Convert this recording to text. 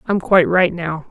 I'm quite right now.